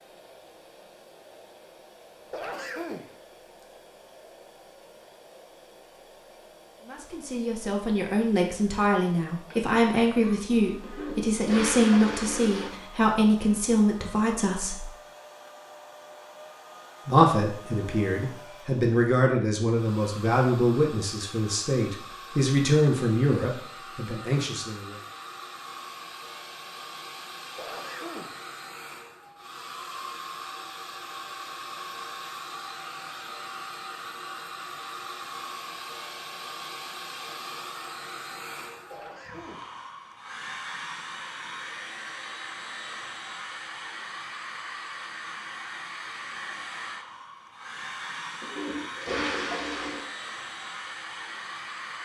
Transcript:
must consider yourself on your own legs entirely now. If I am angry with you, it is that you seem not to see how any concealment divides us. Moffat, it appeared, had been regarded as one of the most valuable witnesses for the state. His return from Europe had been anxiously awaited.